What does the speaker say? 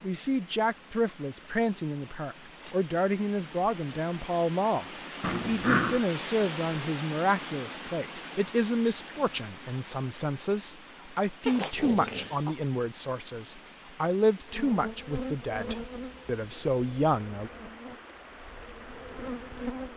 We see Jack Thriftless prancing in the park, or darting in his brougham down Pall Mall, to eat his dinner served on his miraculous plate. It is a misfortune in some senses. I feed too much on the inward sources. I live too much with the dead, that of so young a